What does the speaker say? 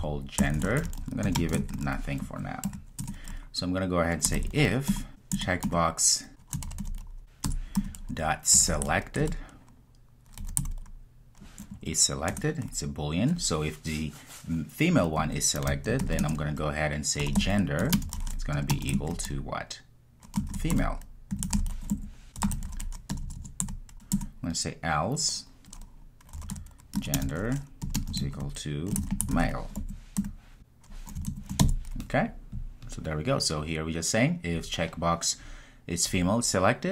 called gender. I'm going to give it nothing for now. So I'm going to go ahead and say if checkbox dot selected is selected, it's a Boolean. So if the female one is selected, then I'm going to go ahead and say gender. It's going to be equal to what? Female. I'm going to say else gender is equal to male. Okay, so there we go. So here we're just saying if checkbox is female selected,